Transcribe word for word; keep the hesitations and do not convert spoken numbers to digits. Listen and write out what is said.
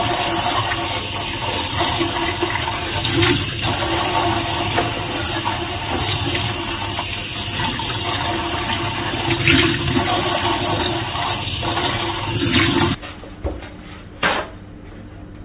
(no speech)